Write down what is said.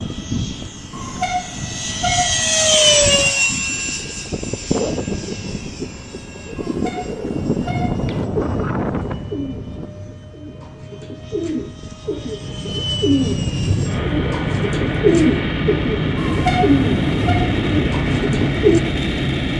(no speech)